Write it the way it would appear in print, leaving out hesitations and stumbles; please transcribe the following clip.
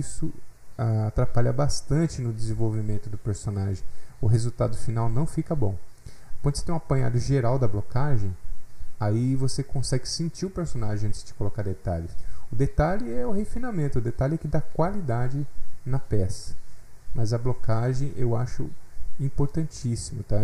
Isso atrapalha bastante no desenvolvimento do personagem. O resultado final não fica bom. Quando você tem um apanhado geral da blocagem, aí você consegue sentir o personagem antes de colocar detalhes. O detalhe é o refinamento, o detalhe é que dá qualidade na peça. Mas a blocagem eu acho importantíssimo, tá?